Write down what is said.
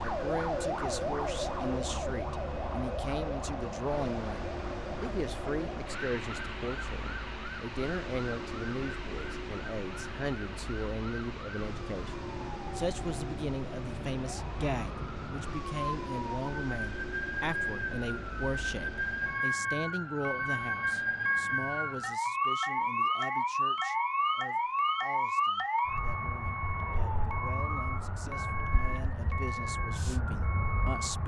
A groom took his horse in the street, and he came into the drawing room. He gives free excursions to poor children, a dinner annual to the newsboys, and aids hundreds who are in need of an education. Such was the beginning of the famous gag, which became and long remained, afterward in a worse shape, a standing rule of the house. Small was the suspicion in the Abbey Church of Alliston that morning that the well-known successful man of business was weeping.